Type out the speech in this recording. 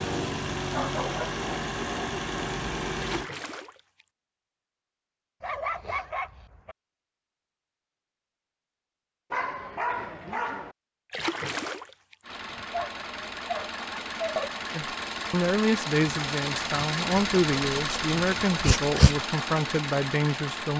In the earliest days of Jamestown, on through the years, the American people were confronted by dangers from